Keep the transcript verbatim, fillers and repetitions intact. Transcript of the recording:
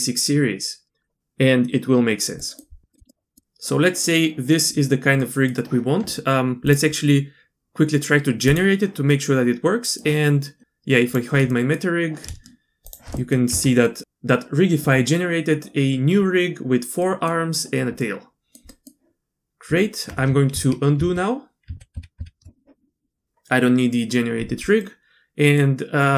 six series, and it will make sense. So let's say this is the kind of rig that we want. Um, let's actually quickly try to generate it to make sure that it works. And yeah, if I hide my meta rig, you can see that that Rigify generated a new rig with four arms and a tail. Great, I'm going to undo now. I don't need the generated rig. And uh,